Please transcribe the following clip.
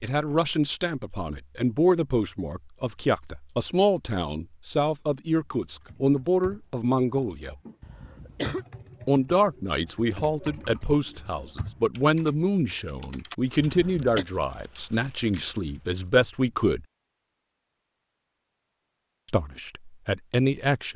It had a Russian stamp upon it and bore the postmark of Kyakhta, a small town south of Irkutsk on the border of Mongolia. On dark nights, we halted at post houses, but when the moon shone, we continued our drive, snatching sleep as best we could. Astonished at any action